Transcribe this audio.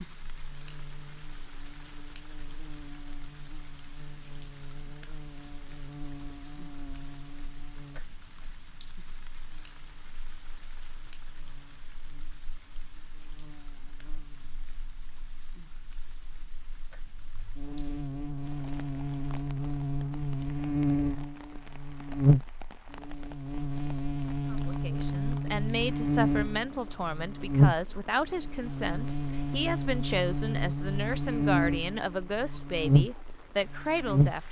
Complications and made to suffer mental torment because, without his consent, he has been chosen as the nurse and guardian of a ghost baby that cradles after